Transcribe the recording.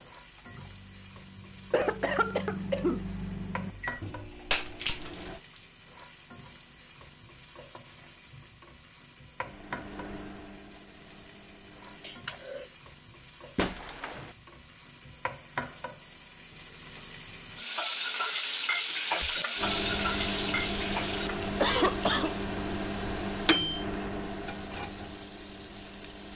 (no speech)